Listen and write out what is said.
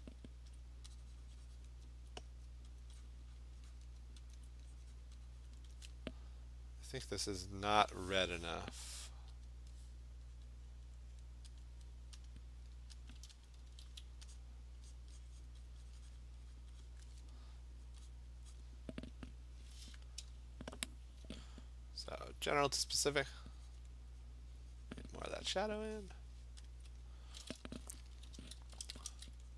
I think this is not red enough. So general to specific. Get more of that shadow in.